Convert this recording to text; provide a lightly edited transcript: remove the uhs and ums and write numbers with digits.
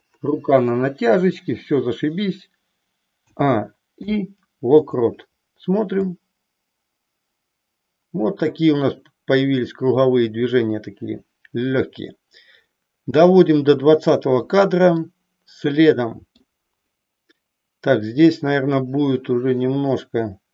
Рука на натяжечке, все зашибись. И локрот. Смотрим. Вот такие у нас появились круговые движения, такие легкие. Доводим до 20 кадра. Следом. Так, здесь, наверное, будет уже немножко